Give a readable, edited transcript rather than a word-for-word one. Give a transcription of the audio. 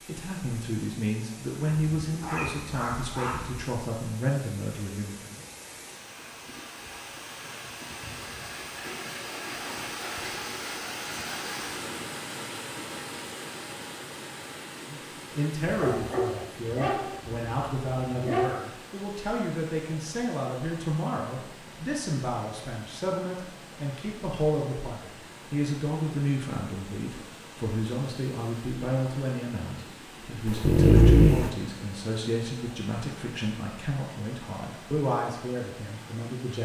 It happened through these means that when he was in course of time persuaded to troth up and render murdering him, in terror before that fear, went out without another word. It will tell you that they can sail out of here tomorrow, disembowel Spanish settlement, and keep the whole of the party. He is a dog of the Newfoundland breed, for whose honesty I would be bail to any amount, and whose intellectual qualities in association with dramatic fiction I cannot rate high. Blue eyes glared at him from under the